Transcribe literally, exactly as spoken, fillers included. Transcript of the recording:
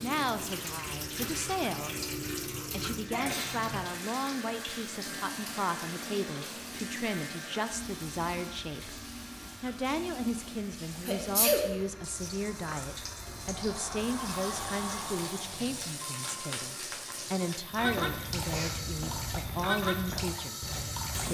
Now, said Di, to the sails. And she began to flap out a long white piece of cotton cloth on the table to trim into just the desired shape. Now Daniel and his kinsmen had resolved to use a severe diet and to abstain from those kinds of food which came from the king's table, and entirely forbear to eat of all living creatures,